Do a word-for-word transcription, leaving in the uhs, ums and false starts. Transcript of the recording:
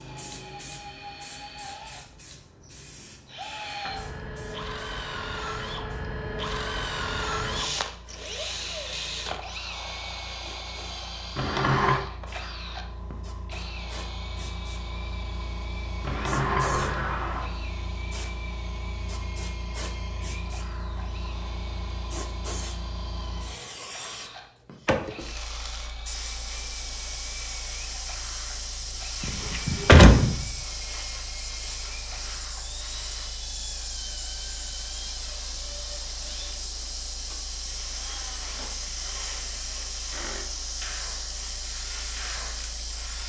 (no speech)